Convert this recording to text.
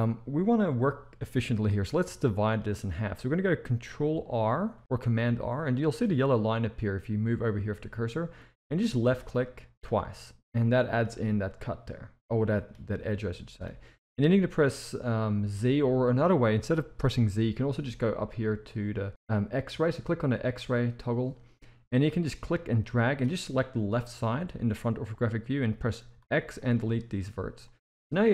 We want to work efficiently here, so let's divide this in half. So we're going to go Control R or Command R, and you'll see the yellow line appear if you move over here with the cursor, and just left click twice, and that adds in that cut there, or that edge I should say. And then you need to press Z, or another way, instead of pressing Z, you can also just go up here to the X-ray. So click on the X-ray toggle, and you can just click and drag and just select the left side in the front orthographic view and press X and delete these verts. Now you